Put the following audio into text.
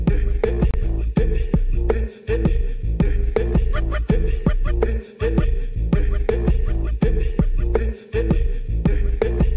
(no speech)